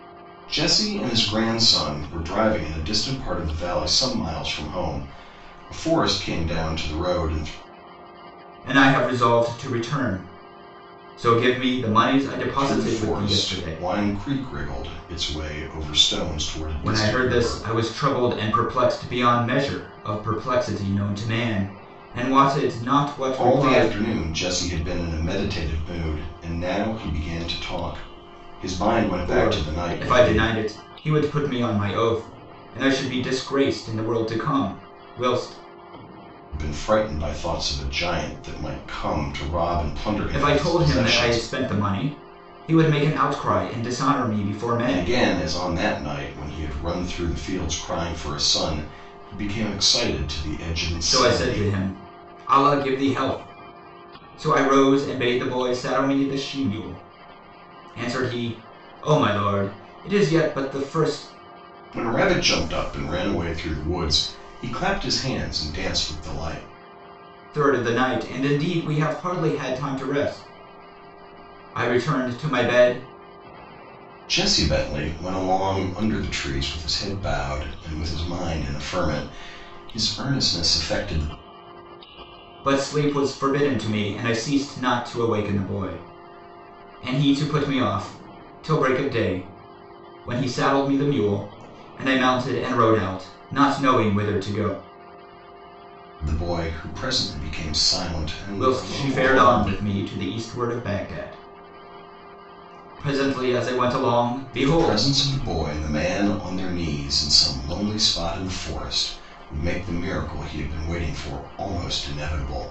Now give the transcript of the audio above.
Jesse and his grandson were driving in a distant part of the valley some miles from home. A forest came down to the road, and I have resolved to return. So give me the monies I deposited with you yesterday. Wine Creek wriggled its way over stones toward a distant When I heard this, river. I was troubled and perplexed beyond measure of perplexity known to man, and wotted not what All the afternoon, Jesse had been in a meditative mood, and now he began to talk. His mind went back to the night. If I denied it, he would put me on my oath, and I should be disgraced in the world to come, whilst been frightened by thoughts of a giant that might come to rob and plunder him. If I told him that I had spent the money, he would make an outcry and dishonor me before men. And again, as on that night when he had run through the fields crying for a son, he became excited to the edge of insanity. So I said to him, Allah give thee health. So I rose and bade the boy saddle me the she-mule. Answered he, O my lord, it is yet but the first. When a rabbit jumped up and ran away through the woods, he clapped his hands and danced with delight. Third of the night, and indeed we have hardly had time to rest. I returned to my bed. Jesse Bentley went along under the trees with his head bowed and with his mind in a ferment. His earnestness affected. But sleep was forbidden to me, and I ceased not to awaken the boy. And he to put me off, till break of day, when he saddled me the mule, and I mounted and rode out, not knowing whither to go. The boy, who presently became silent, and whilst she fared on with me to the eastward of Baghdad. Presently, as I went along, behold, the presence of the boy and the man on their knees in some lonely spot in the forest would make the miracle he had been waiting for almost inevitable.